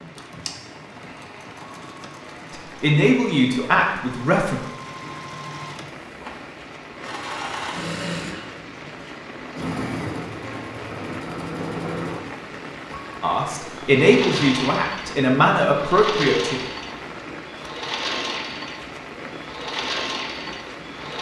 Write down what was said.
Enable you to act with reference. Enables you to act in a manner appropriate to